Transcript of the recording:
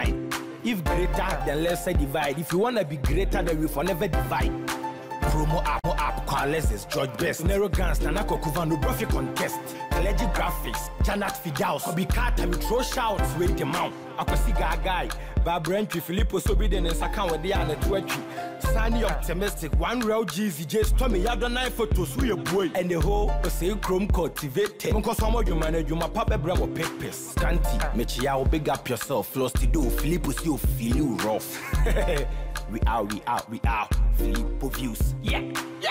If greater, then let's say divide. If you wanna be greater, then we for never divide. Promo app, Carless, George Best, Nero Gans, Nanako Kuvano, Profit Contest, Allergy Graphics, Janat Fidaus, Obikat, and throw shouts with the mount. Akosiga guy, Babrentry, Filippo Sobiden, and Sakan with the other 20. Sunny optimistic, one real GZ, just told me you have the knife for to sue your boy. And the whole say chrome cultivated. Because some of you manage, you my papa bravo papers. Scanty, Mechia, big up yourself, floss to do, Filippo still feel you rough. We out, Filippo views, yeah.